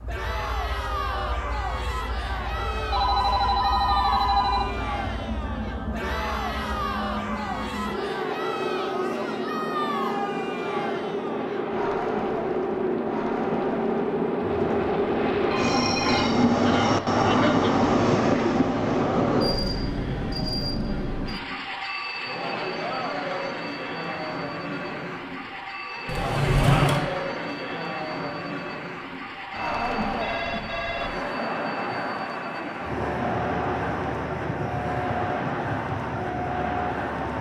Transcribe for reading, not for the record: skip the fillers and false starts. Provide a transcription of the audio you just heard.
(no speech)